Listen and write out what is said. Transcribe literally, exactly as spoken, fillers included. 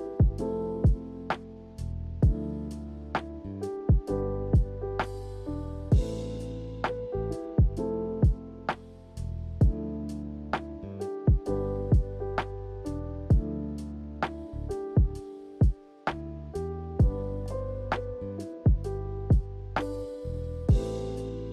(no speech)